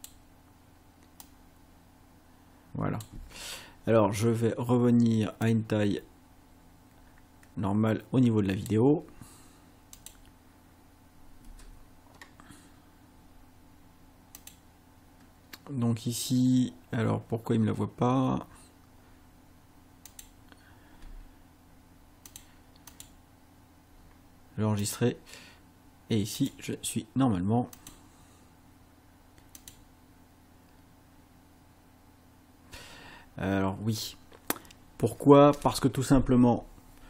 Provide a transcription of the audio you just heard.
Voilà. Alors je vais revenir à une taille normale au niveau de la vidéo. Donc ici, alors pourquoi il ne me la voit pas? Je vais enregistrer. Et ici, je suis normalement. Alors oui. Pourquoi? Parce que tout simplement,